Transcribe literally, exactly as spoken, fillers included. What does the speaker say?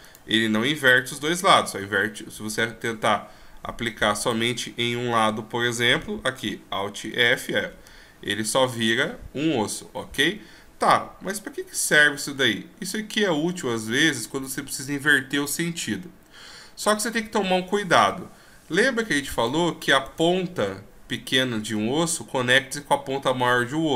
Ele não inverte os dois lados, só inverte se você tentar aplicar somente em um lado, por exemplo, aqui, Alt F, é, ele só vira um osso, ok? Tá, mas para que serve isso daí? Isso aqui é útil às vezes quando você precisa inverter o sentido. Só que você tem que tomar um cuidado. Lembra que a gente falou que a ponta pequena de um osso conecta-se com a ponta maior de um osso?